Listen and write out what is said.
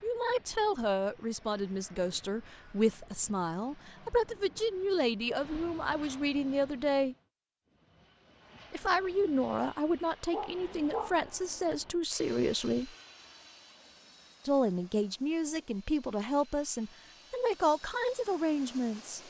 "You might tell her," responded Miss Ghoster, with a smile, "about the Virginia lady of whom I was reading the other day. If I were you, Nora, I would not take anything that Frances says too seriously. And engage music and people to help us, and make all kinds of arrangements.